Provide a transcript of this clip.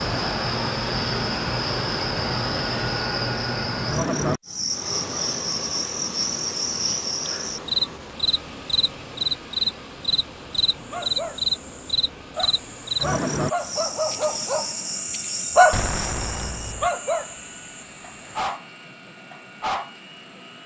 (no speech)